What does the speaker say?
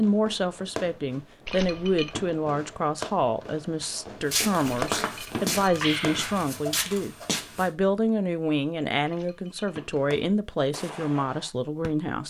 more self-respecting than it would to enlarge Cross Hall, as Mr. Chalmers advises me strongly to do, by building a new wing and adding a conservatory in the place of your modest little greenhouse.